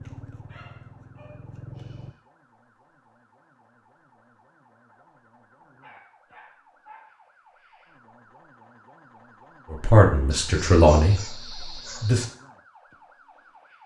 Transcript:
Pardon, Mr. Trelawney.